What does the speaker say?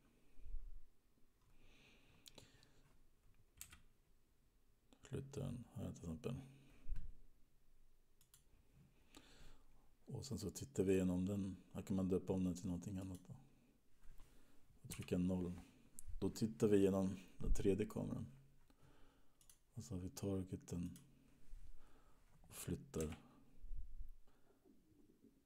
Flytten här till exempel. Och sen så tittar vi igenom den. Här kan man döpa om den till någonting annat då. Och trycka 0. Då tittar vi igenom den 3D-kameran. Och så har vi targeten och flyttar